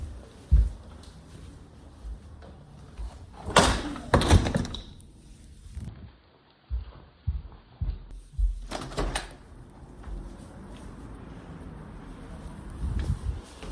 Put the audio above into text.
(no speech)